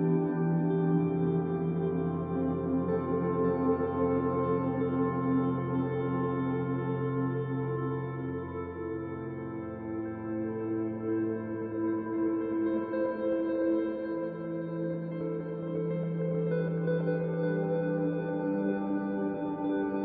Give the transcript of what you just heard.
(no speech)